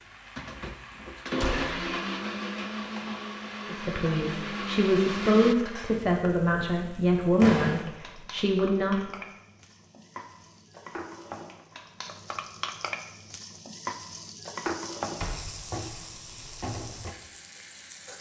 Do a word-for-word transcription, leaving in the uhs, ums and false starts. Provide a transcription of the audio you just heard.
The police. She was disposed to settle the matter, yet womanlike, she would not.